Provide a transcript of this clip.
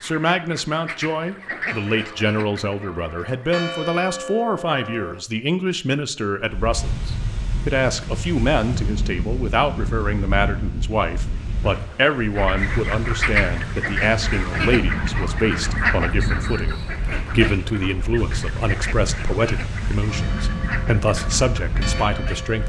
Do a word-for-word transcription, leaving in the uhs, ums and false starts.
Sir Magnus Mountjoy, the late General's elder brother, had been for the last four or five years the English minister at Brussels. He could ask a few men to his table without referring the matter to his wife, but everyone would understand that the asking of ladies was based on a different footing, given to the influence of unexpressed poetic emotions, and thus subject, in spite of the strength